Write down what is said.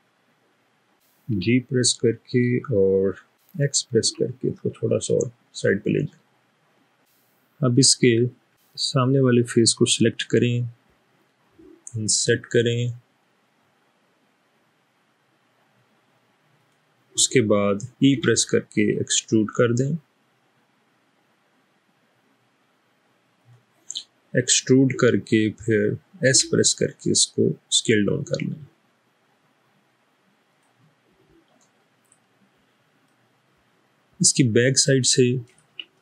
जी press करके और x press करके इसको थोड़ा सा और साइड पे ले जाएं। अब इसके सामने वाले फेस को सिलेक्ट करें, सेट करें, उसके बाद ई प्रेस करके एक्सट्रूड कर दें। एक्सट्रूड करके फिर एस प्रेस करके इसको स्केल डाउन कर लें। इसकी बैक साइड से